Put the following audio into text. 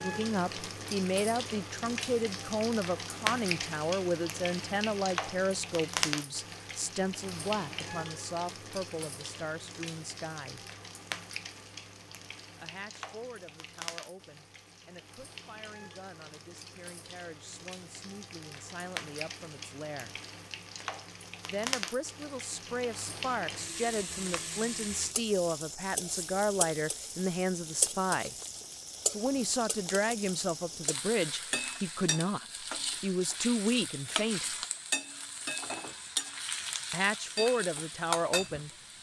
Looking up, he made out the truncated cone of a conning tower with its antenna-like periscope tubes stenciled black upon the soft purple of the star-strewn sky. A hatch forward of the tower opened, and a quick-firing gun on a disappearing carriage swung smoothly and silently up from its lair. Then a brisk little spray of sparks jetted from the flint and steel of a patent cigar lighter in the hands of the spy. But when he sought to drag himself up to the bridge, he could not. He was too weak and faint. The hatch forward of the tower opened,